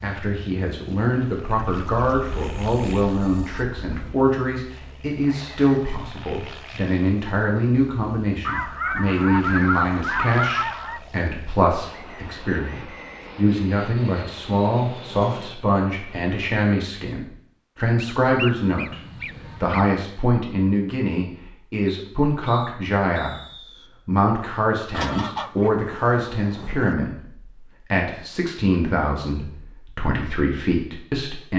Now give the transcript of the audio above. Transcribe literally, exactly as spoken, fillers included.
After he has learned the proper guard for all the well-known tricks and forgeries, it is still possible that an entirely new combination may leave him minus cash and plus experience. Use nothing but a small, soft sponge and a chamois skin. Transcriber's note: the highest point in New Guinea is Puncak Jaya, Mount Carstens, or the Carstens Pyramid, at sixteen thousand twenty-three feet.